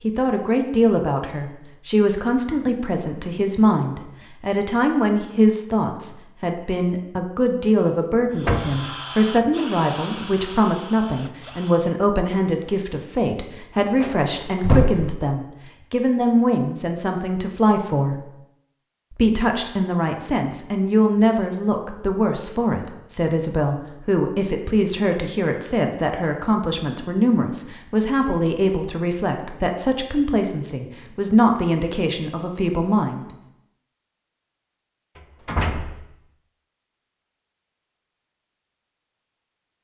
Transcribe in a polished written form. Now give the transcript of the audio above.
He thought a great deal about her. She was constantly present to his mind, at a time when his thoughts had been a good deal of a burden to him. Her sudden arrival, which promised nothing, and was an open-handed gift of fate, had refreshed and quickened them, given them wings and something to fly for. "Be touched in the right sense, and you'll never look the worse for it," said Isabel, who, if it pleased her to hear it said that her accomplishments were numerous, was happily able to reflect that such complacency was not the indication of a feeble mind.